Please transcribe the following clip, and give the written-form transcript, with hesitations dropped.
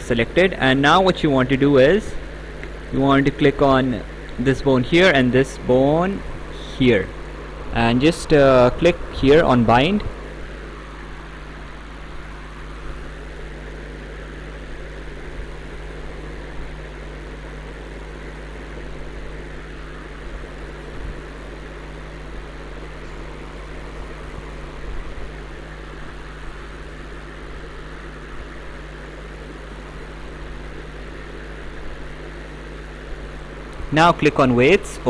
selected, and now what you want to do is you want to click on this bone here and this bone here, and just click here on bind. Now click on weights.